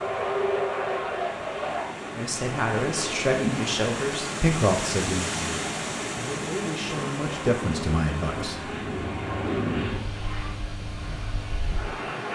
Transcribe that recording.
Said Hatteras, shrugging his shoulders. Pencroft said he would always show much deference to my advice.